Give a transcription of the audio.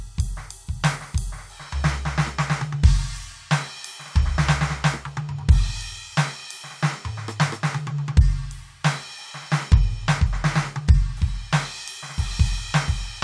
(no speech)